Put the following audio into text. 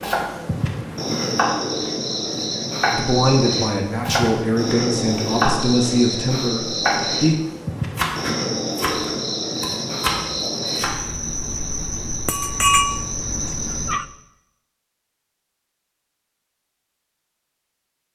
Blinded by a natural arrogance and obstinacy of temper,